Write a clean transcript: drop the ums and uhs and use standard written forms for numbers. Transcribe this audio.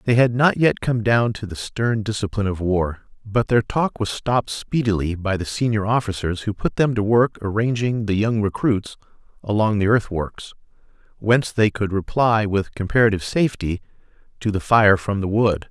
They had not yet come down to the stern discipline of war, but their talk was stopped speedily by the senior officers who put them to work arranging the young recruits along the earthworks, whence they could reply with comparative safety to the fire from the wood.